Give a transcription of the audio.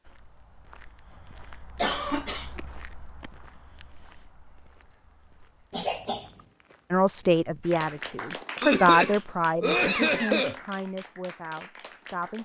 General state of beatitude. God, their pride, and entertained kindness without stopping